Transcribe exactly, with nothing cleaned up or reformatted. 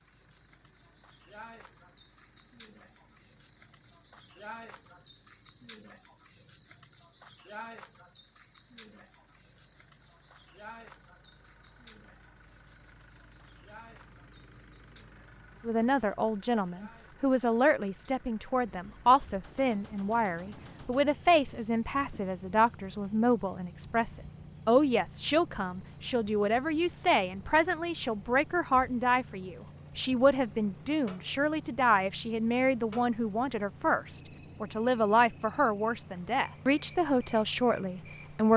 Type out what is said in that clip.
With another old gentleman, who was alertly stepping toward them, also thin and wiry, but with a face as impassive as the doctor's was mobile and expressive. "Oh yes, she'll come. She'll do whatever you say, and presently she'll break her heart and die for you. She would have been doomed surely to die if she had married the one who wanted her first, or to live a life for her worse than death." Reached the hotel shortly,